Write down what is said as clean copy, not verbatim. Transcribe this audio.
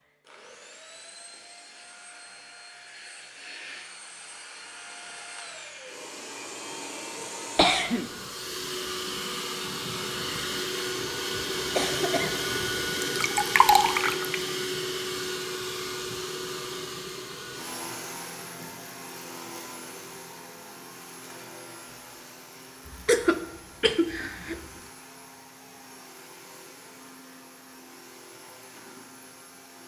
(no speech)